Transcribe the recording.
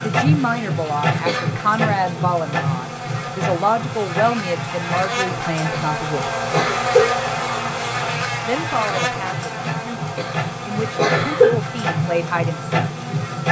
G minor Ballade after Konrad Wallenrod is a logical, well-mixed, and largely planned composition. Then followed a passage in which the principal theme played hide-and-seek.